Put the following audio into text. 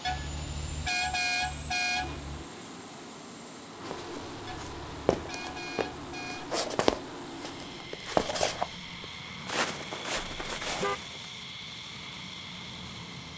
(no speech)